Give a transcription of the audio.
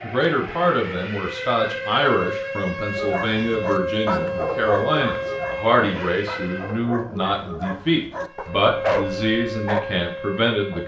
The greater part of them were Scotch-Irish from Pennsylvania, Virginia, and the Carolinas, a hardy race who knew not defeat. But disease in the camp prevented the